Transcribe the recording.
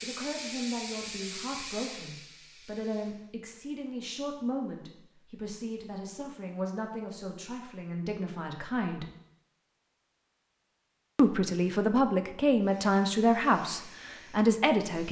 It occurred to him that he ought to be heartbroken, but in an exceedingly short moment he perceived that his suffering was nothing of so trifling and dignified kind. Prettily, for the public came at times to their house, and his editor